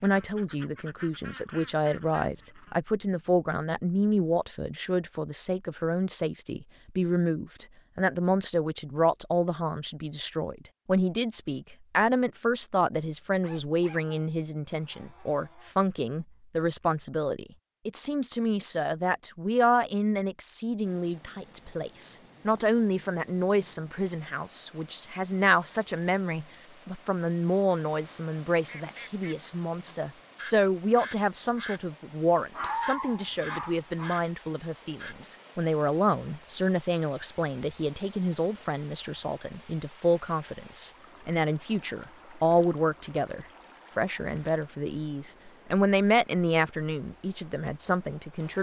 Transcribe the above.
When I told you the conclusions at which I had arrived, I put in the foreground that Mimi Watford should, for the sake of her own safety, be removed, and that the monster which had wrought all the harm should be destroyed. When he did speak, Adam at first thought that his friend was wavering in his intention, or funking, the responsibility. It seems to me, sir, that we are in an exceedingly tight place, not only from that noisome prison house, which has now such a memory, but from the more noisome embrace of that hideous monster. So we ought to have some sort of warrant, something to show that we have been mindful of her feelings. When they were alone, Sir Nathaniel explained that he had taken his old friend Mr. Salton into full confidence, and that in future, all would work together, fresher and better for the ease. And when they met in the afternoon, each of them had something to contribute.